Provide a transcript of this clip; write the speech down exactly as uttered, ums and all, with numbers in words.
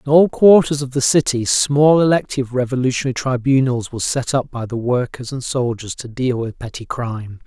In all quarters of the city, small elective revolutionary tribunals were set up by the workers and soldiers to deal with petty crime.